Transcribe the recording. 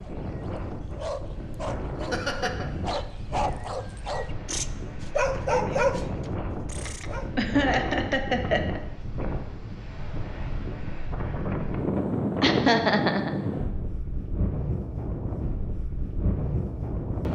(no speech)